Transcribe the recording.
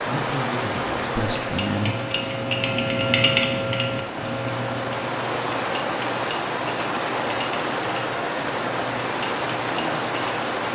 That's fine.